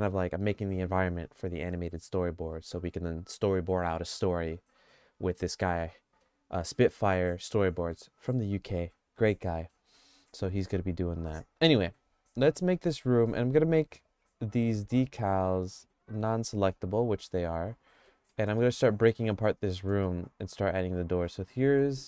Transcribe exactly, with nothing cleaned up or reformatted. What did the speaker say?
of like I'm making the environment for the animated storyboard, so we can then storyboard out a story with this guy, uh, Spitfire Storyboards from the U K. Great guy. So he's going to be doing that. Anyway, let's make this room, and I'm going to make these decals non-selectable, which they are. And I'm going to start breaking apart this room and start adding the doors. So here's